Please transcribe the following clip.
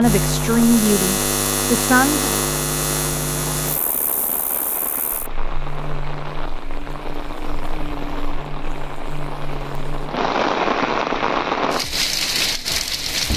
of extreme beauty. The sun